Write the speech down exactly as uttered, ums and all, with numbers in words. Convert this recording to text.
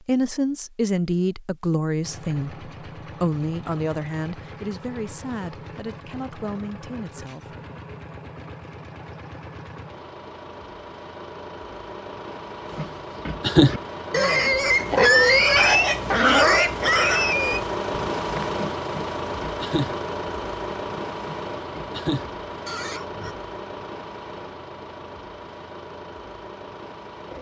Innocence is indeed a glorious thing. Only, on the other hand, it is very sad that it cannot well maintain itself.